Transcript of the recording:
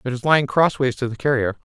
It is lying crossways to the carrier.